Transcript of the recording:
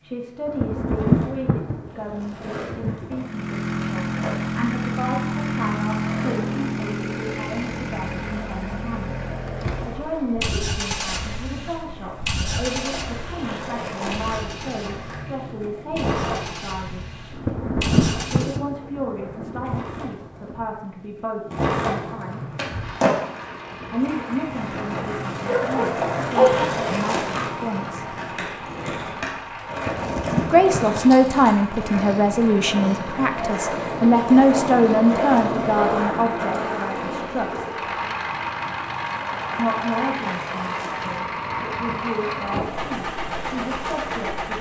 She studies the equated going to school speaking technique and has devised an entire course basically aimed at developing her mechanics. Adjoining the featuring pattern was a doll shop over which the tiny pressure and Myra's face expressed the same exercises. David was furious and slightly pleased that a person could be both at the same time. I needed nothing to increase my confidence, so I kept up my performance. Grace lost no time in putting her resolution into practice and left no stone unturned regarding the object of her distrust. Not her against me, it was you, Archie. She was subject to